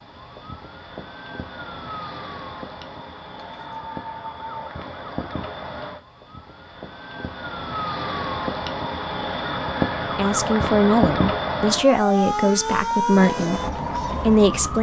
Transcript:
Asking for another, Mr. Elliot goes back with Martin, and they explain